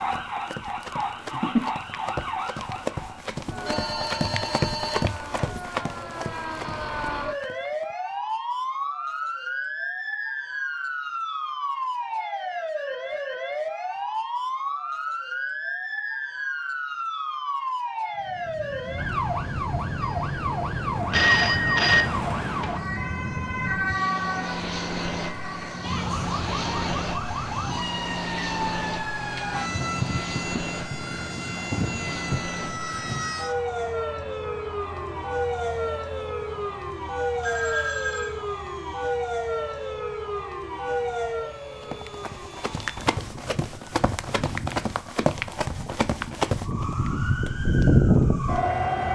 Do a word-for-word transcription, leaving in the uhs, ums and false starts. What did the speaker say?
(no speech)